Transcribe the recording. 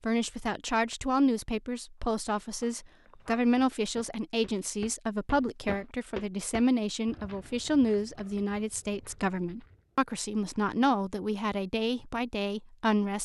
furnished without charge to all newspapers, post offices, governmental officials, and agencies of a public character for the dissemination of official news of the United States government. Democracy must not know that we had a day-by-day unrest